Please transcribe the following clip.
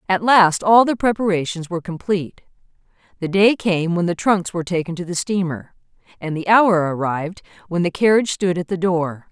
At last, all the preparations were complete. The day came when the trunks were taken to the steamer, and the hour arrived when the carriage stood at the door.